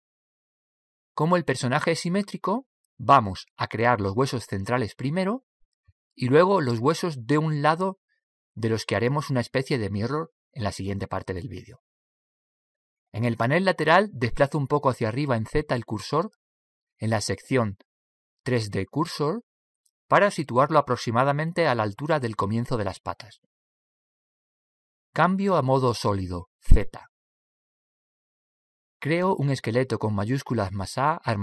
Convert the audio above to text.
Como el personaje es simétrico, vamos a crear los huesos centrales primero y luego los huesos de un lado de los que haremos una especie de mirror en la siguiente parte del vídeo. En el panel lateral desplazo un poco hacia arriba en Z el cursor en la sección 3D Cursor para situarlo aproximadamente a la altura del comienzo de las patas. Cambio a modo sólido, Z. Creo un esqueleto con mayúsculas más A